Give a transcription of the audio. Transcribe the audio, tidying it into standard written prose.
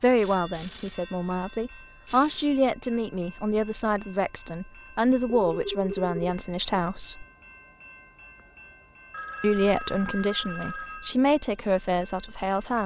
"Very well then," he said more mildly. "Ask Juliet to meet me on the other side of the Rexton, under the wall which runs around the unfinished house." Juliet unconditionally. She may take her affairs out of Hale's hands.